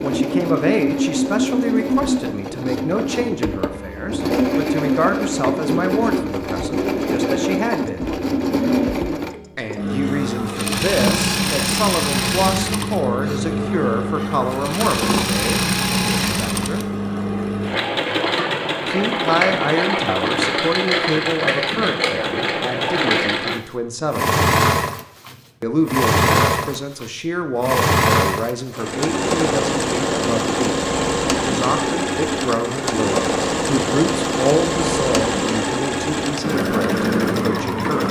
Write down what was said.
When she came of age, she specially requested me to make no change in her affairs, but to regard herself as my ward for the present, just as she had been. And you reasoned from this that Sullivan Floss Cord is a cure for cholera morbus, eh, Doctor? Two high iron towers supporting the cable of a current carrier add dignity to the twin settlement. The alluvial terrace presents a sheer wall of clay rising from 8 to a dozen feet above the beach, which is often thick grown with willows, whose roots hold the soil into the 2 pieces of ground in the approaching current.